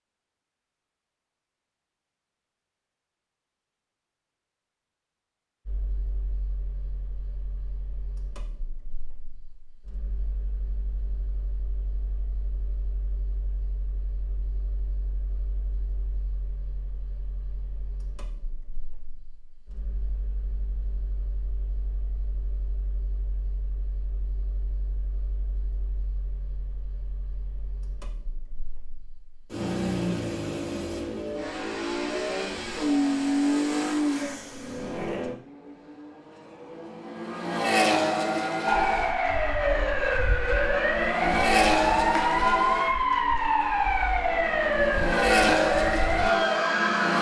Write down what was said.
(no speech)